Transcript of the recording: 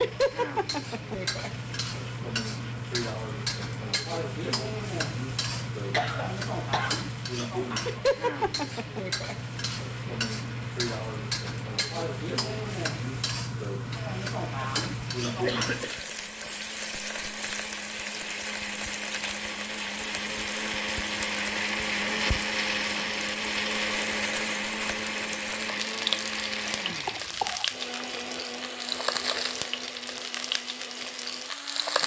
(no speech)